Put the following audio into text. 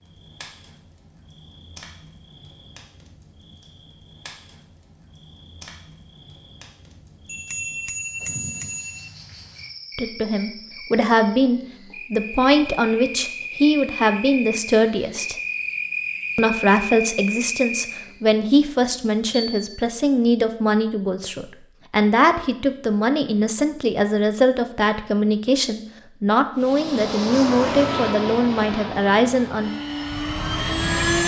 To him would have been the point on which he would have been the sturdiest. Of Raphael's existence when he first mentioned his pressing need of money to Bulstrode, and that he took the money innocently as a result of that communication, not knowing that a new motive for the loan might have arisen on